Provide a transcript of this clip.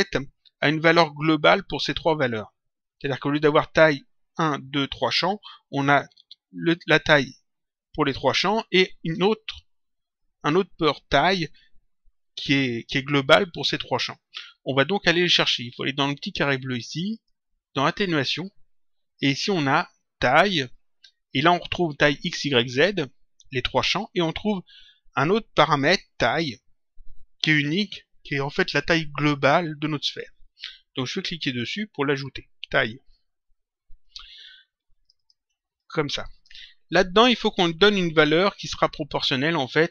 à une valeur globale pour ces trois valeurs. C'est-à-dire qu'au lieu d'avoir taille 1, 2, 3 champs, on a la taille pour les trois champs et un autre port taille qui est global pour ces trois champs. On va donc aller le chercher. Il faut aller dans le petit carré bleu ici, dans atténuation, et ici on a taille, et là on retrouve taille x, y, z, les trois champs, et on trouve un autre paramètre, taille, qui est unique, qui est en fait la taille globale de notre sphère. Donc je vais cliquer dessus pour l'ajouter, taille. Comme ça. Là-dedans, il faut qu'on donne une valeur qui sera proportionnelle en fait